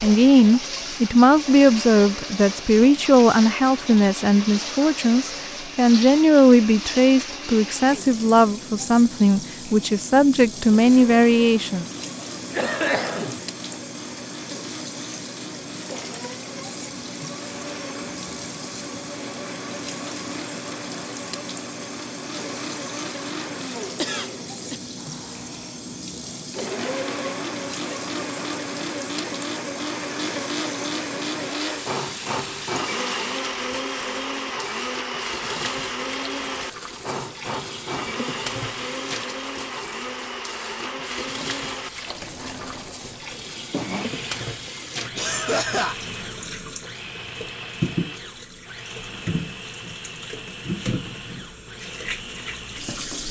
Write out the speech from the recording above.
Again, it must be observed that spiritual unhealthiness and misfortunes can generally be traced to excessive love for something which is subject to many variations.